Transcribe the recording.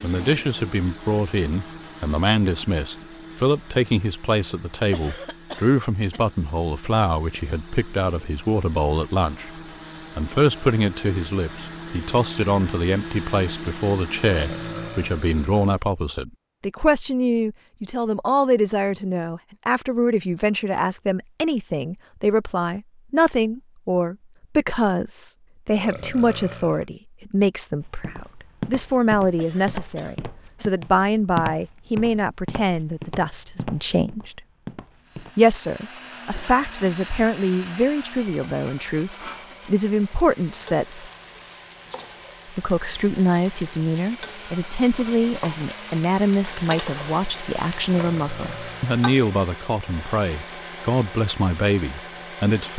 When the dishes had been brought in, and the man dismissed, Philip, taking his place at the table, drew from his buttonhole a flower which he had picked out of his water bowl at lunch, and first putting it to his lips, he tossed it on to the empty place before the chair, which had been drawn up opposite. They question you, you tell them all they desire to know, and afterward, if you venture to ask them anything, they reply, nothing, or because. They have too much authority. It makes them proud. This formality is necessary, so that by and by he may not pretend that the dust has been changed. Yes, sir, a fact that is apparently very trivial, though, in truth. It is of importance that... The cook scrutinized his demeanor as attentively as an anatomist might have watched the action of a muscle. I kneel by the cot and pray, God bless my baby, and its